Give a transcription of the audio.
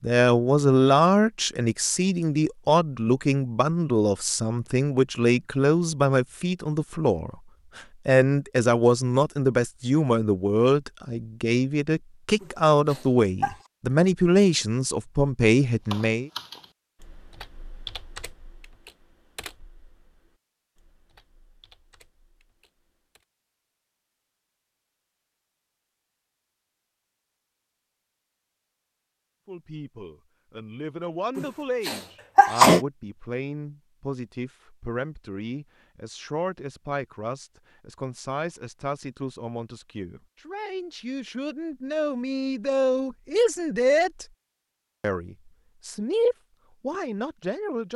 There was a large and exceedingly odd-looking bundle of something which lay close by my feet on the floor, and as I was not in the best humor in the world, I gave it a kick out of the way. The manipulations of Pompey had made people and live in a wonderful age. I would be plain, positive, peremptory, as short as pie crust, as concise as Tacitus or Montesquieu. Strange you shouldn't know me, though, isn't it? Harry. Sniff? Why not General